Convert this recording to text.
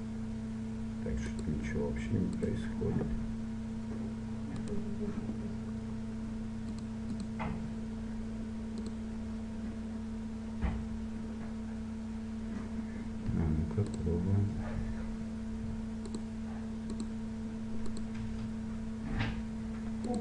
Так что ничего вообще не происходит. Ну-ка, пробуем.